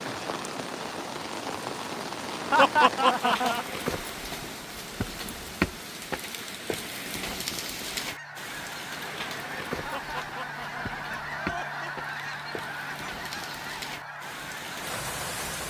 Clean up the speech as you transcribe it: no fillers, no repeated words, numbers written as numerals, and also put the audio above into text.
(no speech)